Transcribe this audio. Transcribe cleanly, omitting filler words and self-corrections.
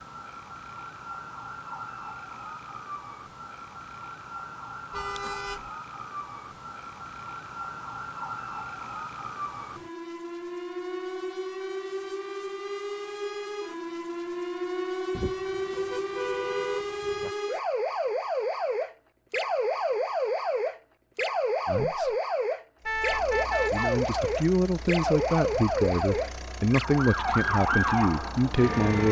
Just a few little things like that, Hoop Driver, and nothing much can't happen to you. You take my word.